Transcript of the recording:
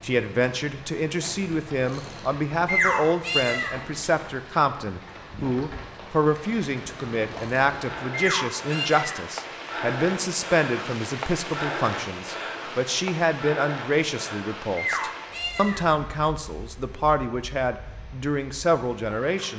She had ventured to intercede with him on behalf of her old friend and preceptor Compton, who, for refusing to commit an act of flagitious injustice, had been suspended from his episcopal functions, but she had been ungraciously repulsed. Some town councils, the party which had, during several generations,